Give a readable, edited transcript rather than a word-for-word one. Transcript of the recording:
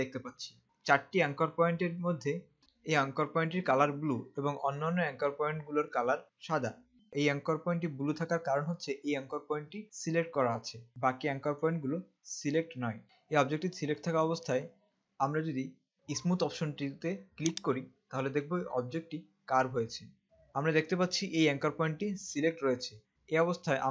দেখতে পাচ্ছি। 4টি অ্যাঙ্কর পয়েন্টের মধ্যে এই অ্যাঙ্কর পয়েন্টটির কালার ব্লু এবং অন্যান্য অ্যাঙ্কর পয়েন্টগুলোর কালার সাদা। এই অ্যাঙ্কর পয়েন্টটি ব্লু থাকার কারণ হচ্ছে এই অ্যাঙ্কর পয়েন্টটি সিলেক্ট করা আছে, বাকি অ্যাঙ্কর পয়েন্টগুলো সিলেক্ট নয়। এই অবজেক্টটি সিলেক্ট থাকা অবস্থায় আমরা যদি স্মুথ অপশনটিতে ক্লিক করি তাহলে দেখব অবজেক্টটি কার্ভ হয়েছে। আমরা দেখতে পাচ্ছি এই অ্যাঙ্কর পয়েন্টটি সিলেক্ট রয়েছে। এই অবস্থায়